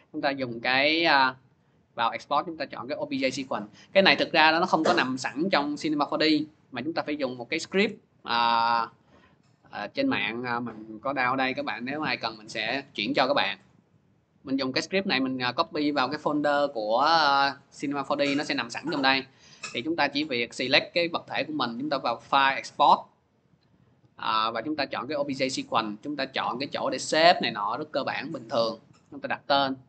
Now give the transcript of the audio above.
chúng ta dùng cái vào export, chúng ta chọn cái OBJ sequence. Cái này thực ra nó không có nằm sẵn trong Cinema 4D mà chúng ta phải dùng một cái script trên mạng mình có download đây các bạn, nếu ai cần mình sẽ chuyển cho các bạn. Mình dùng cái script này mình copy vào cái folder của Cinema 4D, nó sẽ nằm sẵn trong đây. Thì chúng ta chỉ việc select cái vật thể của mình, chúng ta vào file export và chúng ta chọn cái OBJ sequence, chúng ta chọn cái chỗ để save này nọ rất cơ bản bình thường, chúng ta đặt tên